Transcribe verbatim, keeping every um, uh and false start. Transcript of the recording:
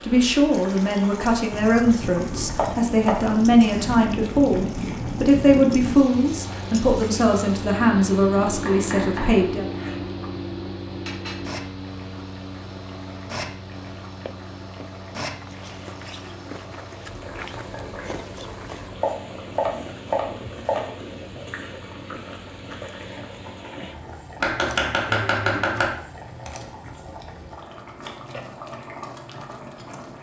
To be sure the men were cutting their own throats, as they had done many a time before, but if they would be fools, and put themselves into the hands of a rascally set of paid devils,